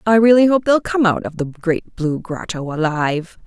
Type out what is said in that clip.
I really hope they'll come out of the Great Blue Grotto alive.